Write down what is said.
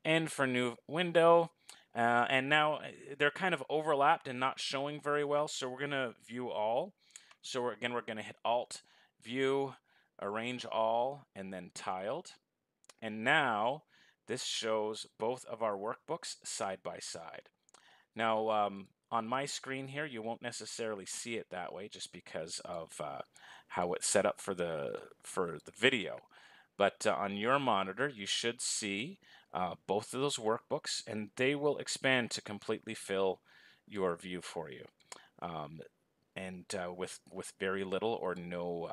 and for new window. And now they're kind of overlapped and not showing very well, so we're going to view all. So we're going to hit Alt, View, Arrange All, and then Tiled. And now this shows both of our workbooks side by side. Now on my screen here, you won't necessarily see it that way just because of how it's set up for the video. But on your monitor, you should see both of those workbooks, and they will expand to completely fill your view for you, and with very little or no